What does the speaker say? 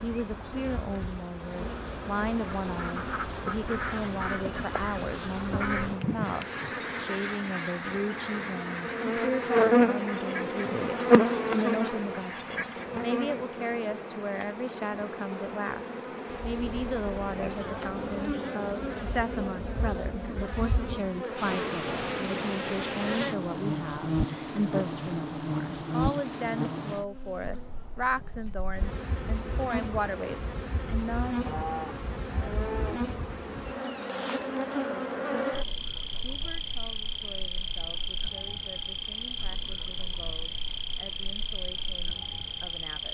He was a queer old mogul, blind of one eye, but he could stay in Watergate for hours, mumbling himself, shaving of the blue cheese and then open the Gospels. Maybe it will carry us to where every shadow comes at last. Maybe these are the waters at the fountain of Sassamon. Brother, the force of charity quiets everyone. The kings wish only for what we have, and thirst for nothing more. All was dense, low forests, rocks and thorns, and pouring waterways, and none. Hubert tells the story of himself, which shows that the same practice was in vogue at the installation of an abbot.